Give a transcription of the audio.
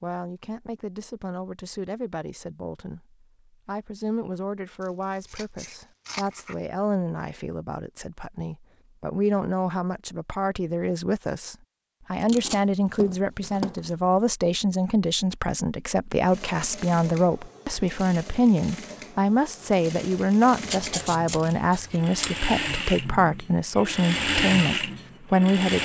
"Well, you can't make the discipline over to suit everybody," said Bolton. "I presume it was ordered for a wise purpose." "That's the way Ellen and I feel about it," said Putney. "But we don't know how much of a party there is with us." "I understand it includes representatives of all the stations and conditions present, except the outcasts beyond the rope. Ask me for an opinion. I must say that you were not justifiable in asking Mr. Peck to take part in a social entertainment, when we had